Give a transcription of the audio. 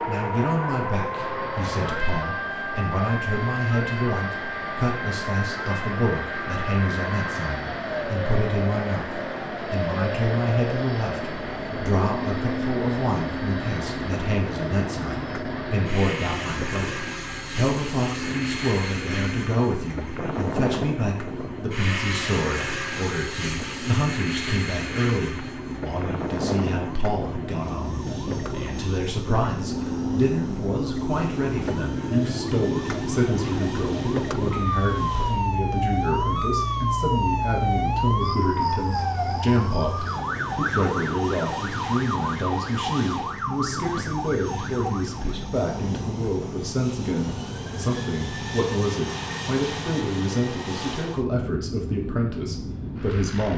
"Now get on my back," he said to Paul, "and when I turn my head to the right, cut a slice off the bullock that hangs on that side, and put it in my mouth; and when I turn my head to the left, draw a cupful of wine from the cask that hangs on that side, and pour it down my throat. Tell the fox and the squirrel that they are to go with you, and fetch me back the Prince's sword," ordered he. The hunters came back early, longing to see how Paul had got on, and to their surprise, dinner was quite ready for them. "You stole it," said Mr. Hoopdriver, looking hard and threateningly at the junior apprentice, and suddenly adding in a tone of bitter contempt, "Jam pot." Hoopdriver rode off with the dreamland on his machine, and was scarcely there before he was pitched back into the world of sense again. Something, what was it, might have further resented the satirical efforts of the apprentice, but his mind